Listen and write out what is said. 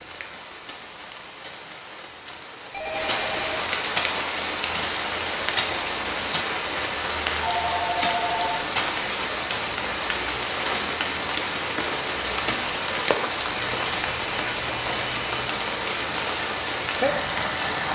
(no speech)